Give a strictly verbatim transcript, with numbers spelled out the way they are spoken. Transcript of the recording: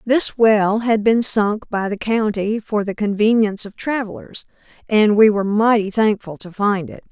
This well had been sunk by the county for the convenience of travelers, and we were mighty thankful to find it.